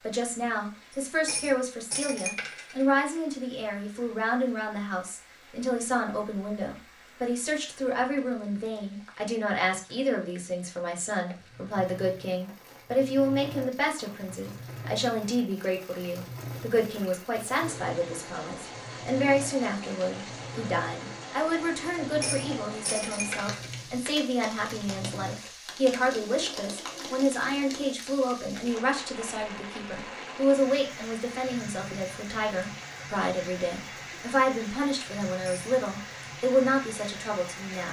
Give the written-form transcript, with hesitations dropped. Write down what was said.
But just now, his first care was for Celia, and rising into the air, he flew round and round the house until he saw an open window. But he searched through every room in vain. "I do not ask either of these things for my son," replied the good king, "but if you will make him the best of princes, I shall indeed be grateful to you." The good king was quite satisfied with this promise, and very soon afterward he died. "I would return good for evil," he said to himself, "and save the unhappy man's life." He had hardly wished this when his iron cage flew open, and he rushed to the side of the keeper, who was awake and was defending himself against the tiger, who cried every day. "If I had been punished for them when I was little, it would not be such a trouble to me now."